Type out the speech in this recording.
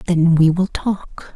Then we will talk.